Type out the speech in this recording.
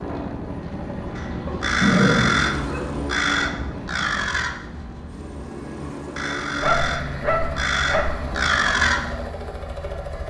(no speech)